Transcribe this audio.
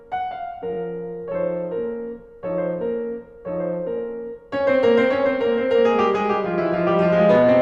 (no speech)